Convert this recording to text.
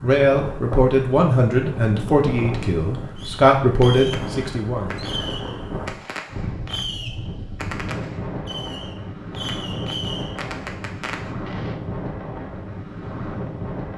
Rail reported 148 killed. Scott reported 61.